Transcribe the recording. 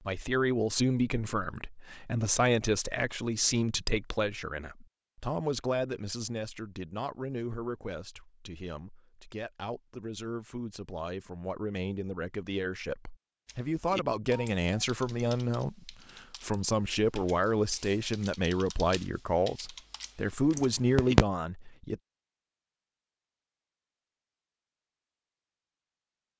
My theory will soon be confirmed, and the scientist actually seemed to take pleasure in it. Tom was glad that Mrs. Nestor did not renew her request to him to get out the reserve food supply from what remained in the wreck of the airship. Have you thought about getting an answer from the unknown? From some ship or wireless station that may reply to your calls? Their food was nearly gone,